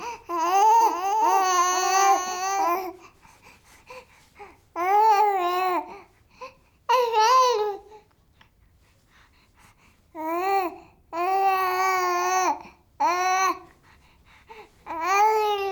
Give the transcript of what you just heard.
(no speech)